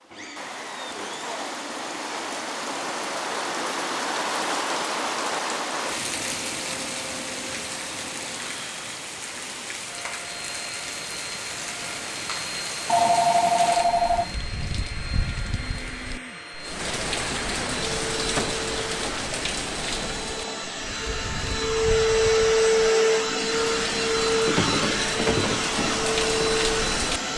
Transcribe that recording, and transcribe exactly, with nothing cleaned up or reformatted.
(no speech)